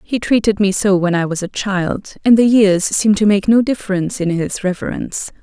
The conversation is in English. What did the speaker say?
He treated me so when I was a child, and the years seemed to make no difference in his reverence.